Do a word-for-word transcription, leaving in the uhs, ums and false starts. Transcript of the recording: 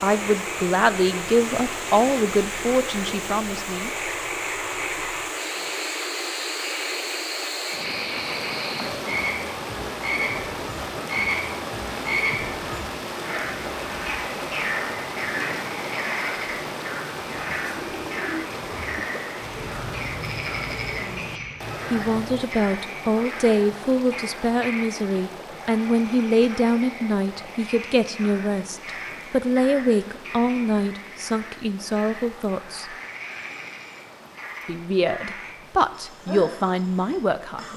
I would gladly give up all the good fortune she promised me. He wandered about all day full of despair and misery, and when he lay down at night he could get no rest, but lay awake all night, sunk in sorrowful thoughts. Weird, but you'll find my work hard.